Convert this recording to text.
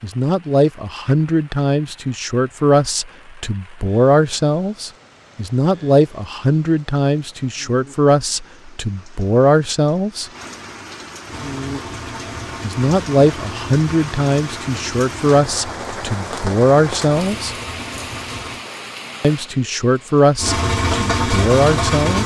Is not life 100 times too short for us to bore ourselves? Is not life 100 times too short for us to bore ourselves? Is not life 100 times too short for us to bore ourselves? Times too short for us to bore ourselves?